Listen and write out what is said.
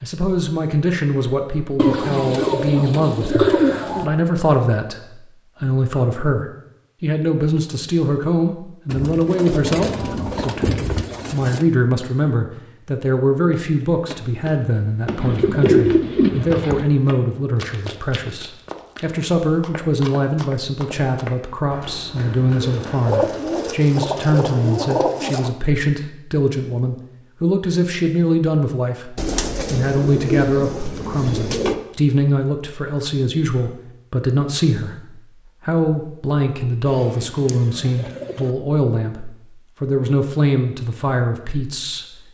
I suppose my condition was what people would call being in love with her, but I never thought of that. I only thought of her. He had no business to steal her comb and then run away with herself. My reader must remember that there were very few books to be had then in that part of the country, and therefore any mode of literature was precious. After supper, which was enlivened by simple chat about the crops and the doings on the farm, James turned to me and said she was a patient, diligent woman, who looked as if she had nearly done with life, and had only to gather up the crumbs of it. That evening I looked for Elsie as usual, but did not see her. How blank and dull the schoolroom seemed, a whole oil lamp, for there was no flame to the fire of peats